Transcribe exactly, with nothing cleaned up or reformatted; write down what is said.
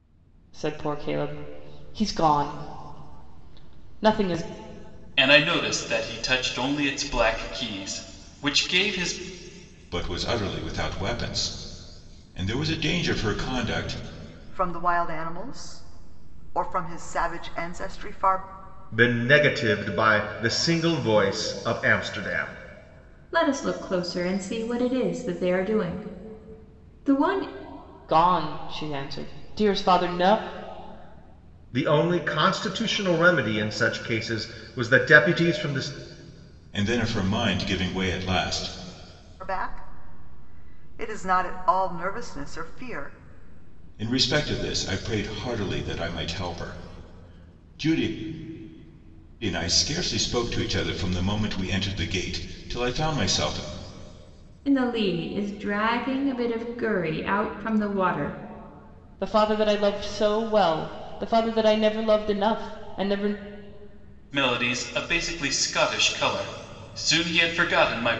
said poor Caleb. "He's gone. Nothing is—" And I noticed that he touched only its black keys, which gave his— but was utterly without weapons. And there was a danger of her conduct— From the wild animals? Or from his savage ancestry far— been negatived by the single voice of Amsterdam. Let us look closer and see what it is that they are doing. The one— Gone, she answered. Dearest father, no— The only constitutional remedy in such cases was that deputies from the— And then of her mind giving way at last. Back? It is not at all nervousness or fear. In respect of this, I prayed heartily that I might help her. Judy and I scarcely spoke to each other from the moment we entered the gate, till I found myself— And the lady is dragging a bit of gurry out from the water. The father that I loved so well, the father that I never loved enough, and never— Melodies of basically Scottish colour. Soon he had forgotten my